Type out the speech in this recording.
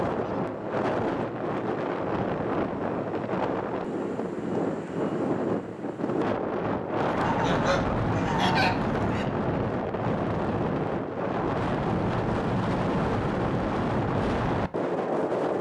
(no speech)